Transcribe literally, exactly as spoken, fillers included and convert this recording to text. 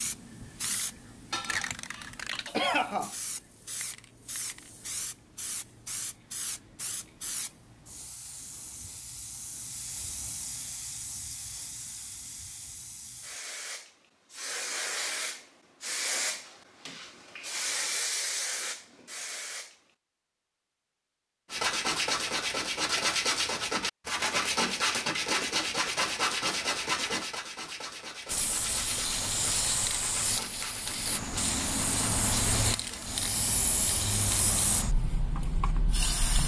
(no speech)